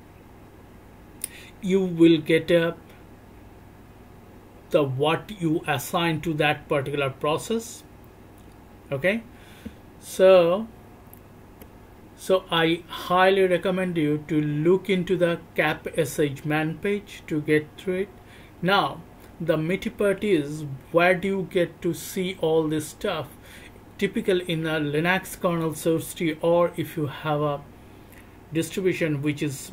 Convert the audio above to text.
you will get the what you assign to that particular process. Okay, so I highly recommend you to look into the CapSH man page to get through it. Now the meaty part is, where do you get to see all this stuff? Typically in a Linux kernel source tree, or if you have a distribution which is